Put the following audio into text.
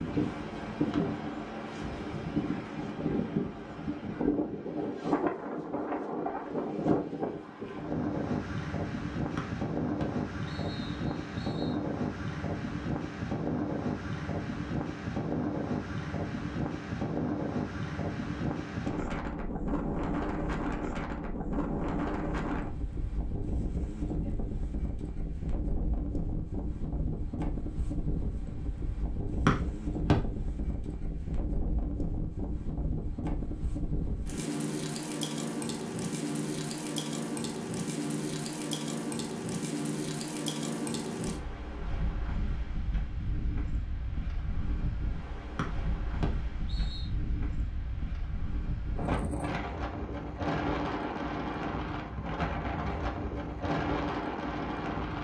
(no speech)